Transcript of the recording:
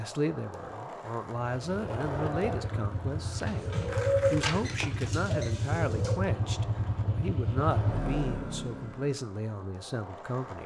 Lastly, there were Aunt Liza and her latest conquest, Sam, whose hope she could not have entirely quenched, or he would not have beamed so complacently on the assembled company.